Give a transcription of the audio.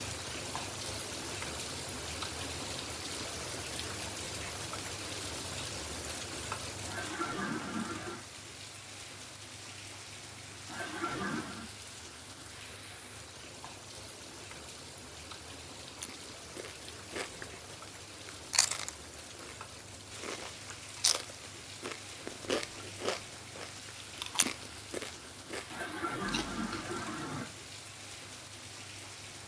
(no speech)